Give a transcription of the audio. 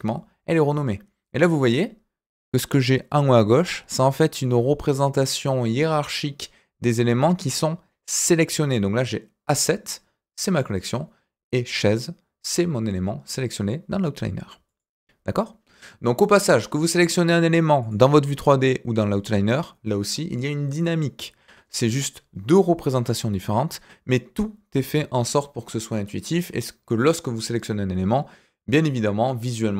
automatiquement, elle est renommée. Et là, vous voyez que ce que j'ai en haut à gauche, c'est en fait une représentation hiérarchique des éléments qui sont sélectionnés. Donc là, j'ai Asset, c'est ma collection, et Chaise, c'est mon élément sélectionné dans l'Outliner. D'accord? Donc au passage, que vous sélectionnez un élément dans votre vue 3D ou dans l'Outliner, là aussi, il y a une dynamique. C'est juste deux représentations différentes, mais tout est fait en sorte pour que ce soit intuitif et que lorsque vous sélectionnez un élément, bien évidemment, visuellement,